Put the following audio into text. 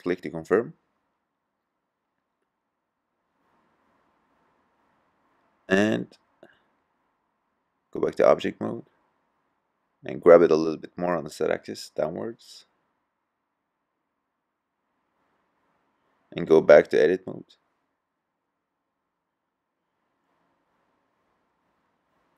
click the confirm. And go back to object mode and grab it a little bit more on the Z-axis downwards. And go back to edit mode.